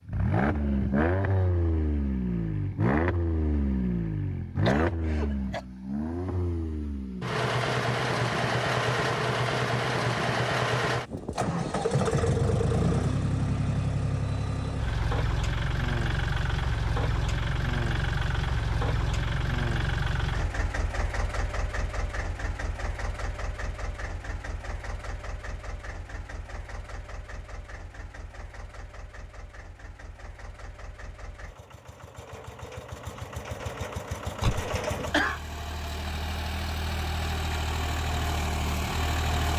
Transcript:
(no speech)